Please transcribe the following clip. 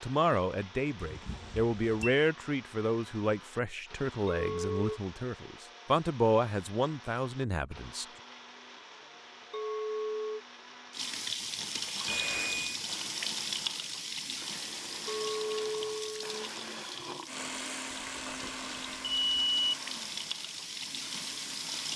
Tomorrow, at daybreak, there will be a rare treat for those who like fresh turtle eggs and little turtles. Fonteboa has 1,000 inhabitants.